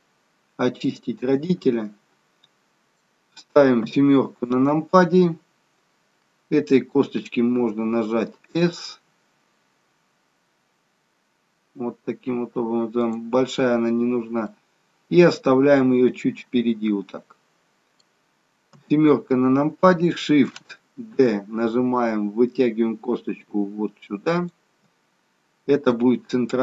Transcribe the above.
очистить родителя. Ставим 7 на нампаде. Этой косточке можно нажать S. Вот таким вот образом. Большая она не нужна. И оставляем ее чуть впереди вот так. 7 на нампаде. Shift D. Нажимаем, вытягиваем косточку вот сюда. Это будет центральный.